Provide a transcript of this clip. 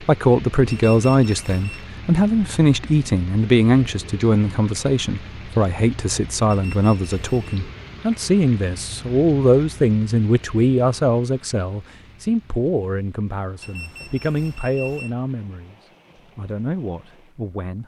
I caught the pretty girl's eye just then, and having finished eating and being anxious to join the conversation, for I hate to sit silent when others are talking, and seeing this, all those things in which we ourselves excel seem poor in comparison, becoming pale in our memories. I don't know what, or when,